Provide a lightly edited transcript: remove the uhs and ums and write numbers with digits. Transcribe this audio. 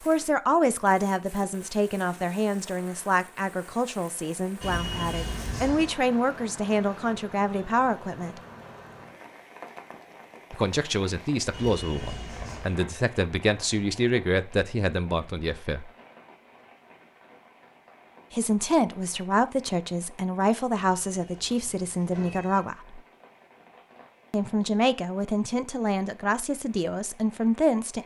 Of course, they're always glad to have the peasants taken off their hands during the slack agricultural season, Blount added. And we train workers to handle contragravity power equipment. The conjecture was at least a plausible one, and the detective began to seriously regret that he had embarked on the affair. His intent was to rout the churches and rifle the houses of the chief citizens of Nicaragua. He came from Jamaica with intent to land at Gracias a Dios and from thence to